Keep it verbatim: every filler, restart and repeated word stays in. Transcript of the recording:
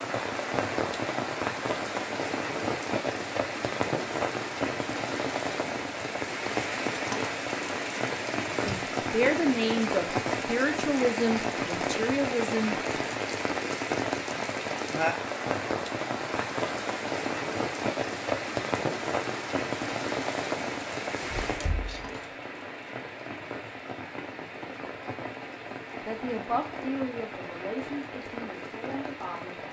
bear the names of spiritualism, materialism, uh, that the above theory of the relations between the soul and the body